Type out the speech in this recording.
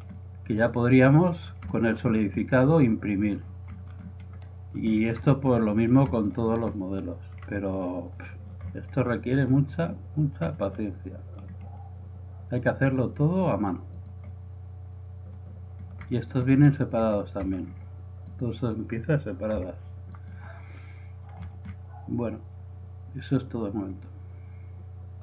que ya podríamos con el solidificado imprimir. Y esto pues lo mismo con todos los modelos, pero esto requiere mucha paciencia. Hay que hacerlo todo a mano. Y estos vienen separados también. Todos son piezas separadas. Bueno, eso es todo de momento.